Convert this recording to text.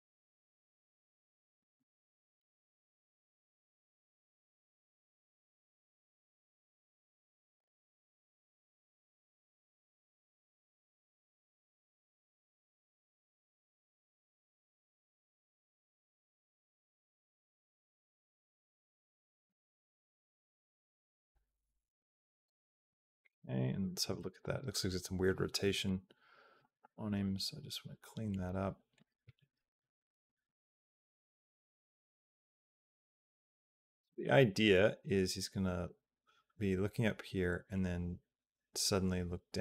Okay, and let's have a look at that. Looks like it's some weird rotation on him, so I just want to clean that up. The idea is he's going to be looking up here and then suddenly look down.